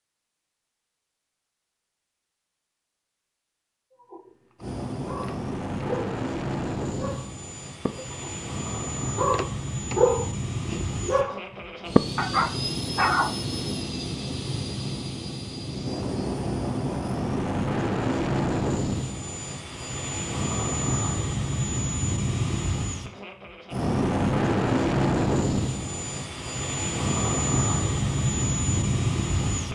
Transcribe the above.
(no speech)